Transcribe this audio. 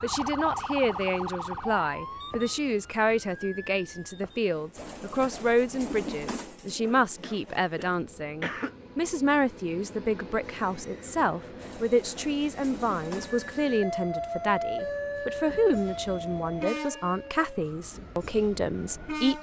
But she did not hear the angel's reply, for the shoes carried her through the gate into the fields, across roads and bridges, and she must keep ever dancing. Mrs. Merrithew's, the big brick house itself, with its trees and vines, was clearly intended for Daddy. But for whom, the children wondered, was Aunt Cathy's kingdoms, each